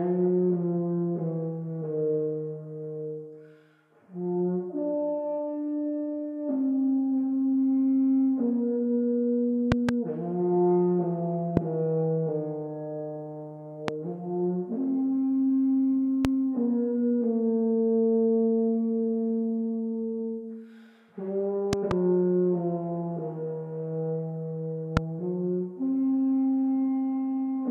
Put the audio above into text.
(no speech)